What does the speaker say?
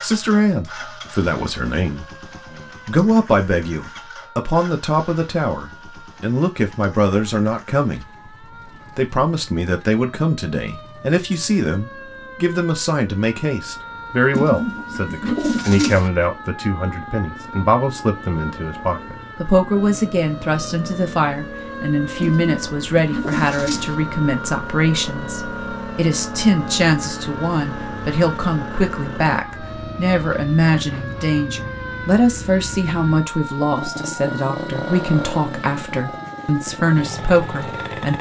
Sister Anne, for that was her name, go up, I beg you, upon the top of the tower, and look if my brothers are not coming. They promised me that they would come today, and if you see them, give them a sign to make haste. Very well, said the cook, and he counted out the 200 pennies, and Babo slipped them into his pocket. The poker was again thrust into the fire, and in a few minutes was ready for Hatteras to recommence operations. It is 10 chances to 1, but he'll come quickly back, never imagining the danger. Let us first see how much we've lost, said the doctor. We can talk after. Furnace poker